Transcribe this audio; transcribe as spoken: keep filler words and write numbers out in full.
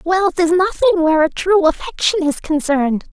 Wealth is nothing where a true affection is concerned.